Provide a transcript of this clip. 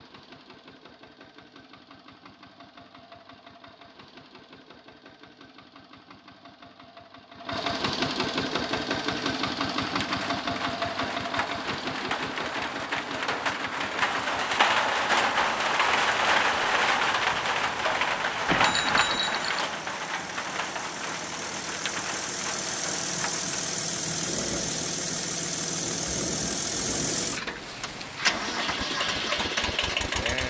(no speech)